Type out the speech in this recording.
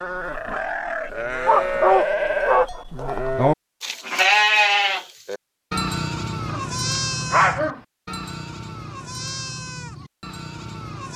(no speech)